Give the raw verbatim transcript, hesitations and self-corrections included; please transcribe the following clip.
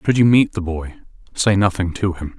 Should you meet the boy, say nothing to him.